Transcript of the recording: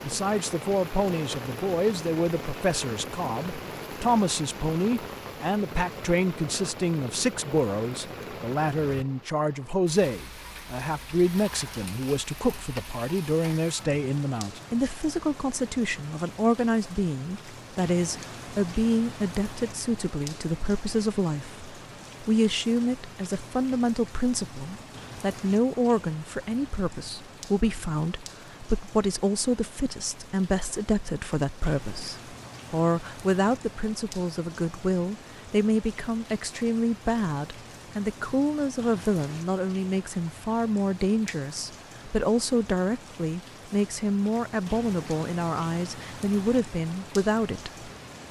Besides the 4 ponies of the boys, there were the professor's cob, Thomas's pony, and a pack train consisting of 6 burros, the latter in charge of Jose, a half-breed Mexican who was to cook for the party during their stay in the mountain. In the physical constitution of an organized being, that is, a being adapted suitably to the purposes of life, we assume it as a fundamental principle that no organ for any purpose will be found but what is also the fittest and best adapted for that purpose. For without the principles of a good will, they may become extremely bad, and the coolness of a villain not only makes him far more dangerous, but also directly makes him more abominable in our eyes than he would have been without it.